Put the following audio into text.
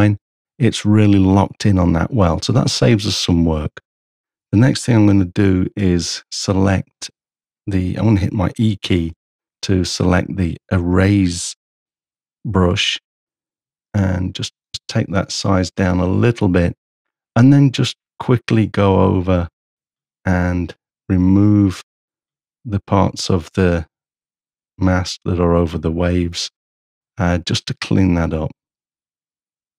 it's really locked in on that well. So that saves us some work. The next thing I'm going to do is select I'm going to hit my E key to select the erase brush and just take that size down a little bit, and then just quickly go over and remove the parts of the mask that are over the waves, just to clean that up.